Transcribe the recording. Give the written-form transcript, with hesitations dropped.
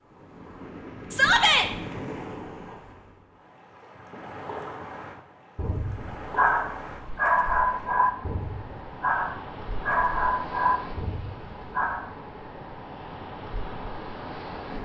Stop it!